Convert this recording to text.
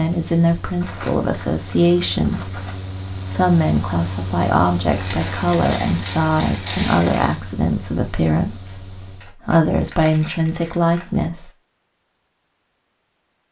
is in their principle of association. Some men classify objects by color and size and other accidents of appearance, others by intrinsic likeness.